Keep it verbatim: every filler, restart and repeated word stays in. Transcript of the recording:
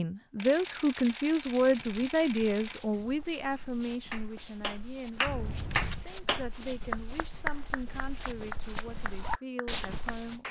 Those who confuse words with ideas, or with the affirmation which an idea involves, think that they can wish something contrary to what they feel, affirm,